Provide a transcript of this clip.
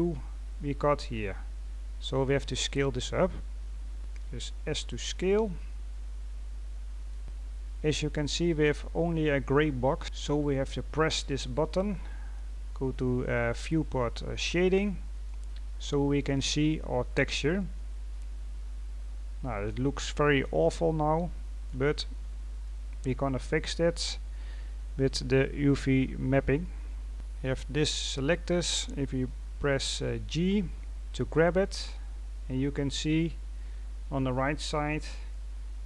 we got here. So we have to scale this up. Just S to scale. As you can see, we have only a gray box, so we have to press this button, go to viewport shading, so we can see our texture. Now it looks very awful now, but we're gonna fix that with the UV mapping. You have this selected. If you press G to grab it, and you can see on the right side